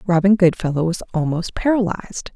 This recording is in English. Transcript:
Robin Goodfellow was almost paralyzed.